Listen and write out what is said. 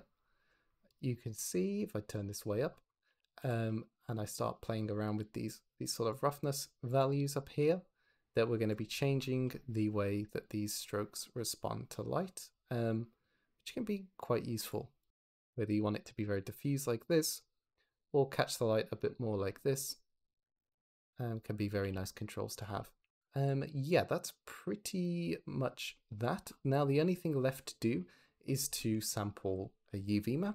you can see if I turn this way up and I start playing around with these sort of roughness values up here, that we're going to be changing the way that these strokes respond to light, which can be quite useful, whether you want it to be very diffuse like this or catch the light a bit more like this. Can be very nice controls to have. Yeah, that's pretty much that. Now the only thing left to do is to sample a UV map.